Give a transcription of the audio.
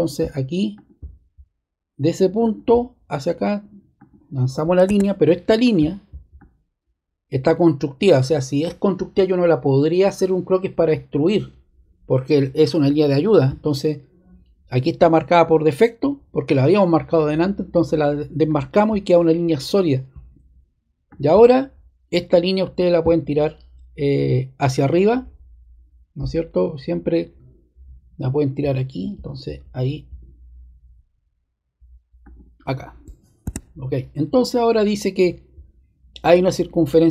Entonces aquí, de ese punto hacia acá, lanzamos la línea, pero esta línea está constructiva. O sea, si es constructiva yo no la podría hacer un croquis para extruir, porque es una línea de ayuda. Entonces aquí está marcada por defecto, porque la habíamos marcado adelante, entonces la desmarcamos y queda una línea sólida. Y ahora esta línea ustedes la pueden tirar hacia arriba, ¿no es cierto? Siempre la pueden tirar aquí, entonces ahí, acá. Ok, entonces ahora dice que hay una circunferencia